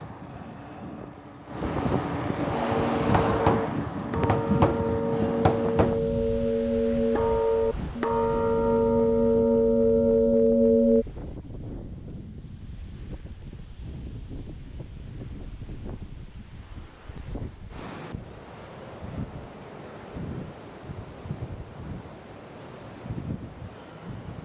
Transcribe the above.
(no speech)